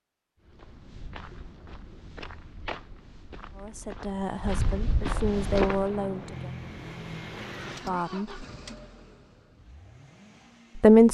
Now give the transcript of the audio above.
Laura said to her husband as soon as they were alone together. Garden.